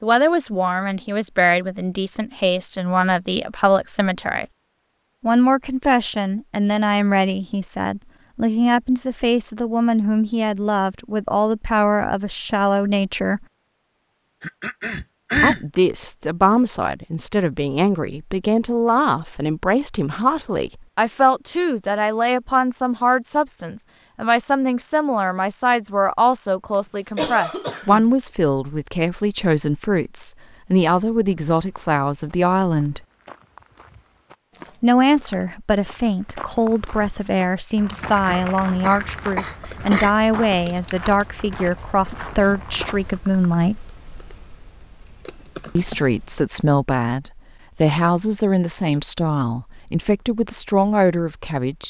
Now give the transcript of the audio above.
The weather was warm, and he was buried with indecent haste in one of the public cemeteries. "One more confession, and then I am ready," he said, looking up into the face of the woman whom he had loved with all the power of a shallow nature. At this, the Barmecide, instead of being angry, began to laugh and embraced him heartily. "I felt, too, that I lay upon some hard substance, and by something similar my sides were also closely compressed." One was filled with carefully chosen fruits, and the other with exotic flowers of the island. No answer, but a faint, cold breath of air seemed to sigh along the arched roof and die away as the dark figure crossed the third streak of moonlight. These streets that smell bad. Their houses are in the same style, infected with the strong odour of cabbage,